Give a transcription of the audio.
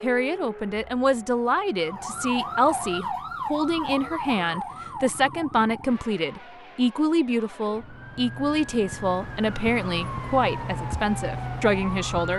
Harriet opened it and was delighted to see Elsie holding in her hand the second bonnet completed, equally beautiful, equally tasteful, and apparently quite as expensive. Shrugging his shoulders,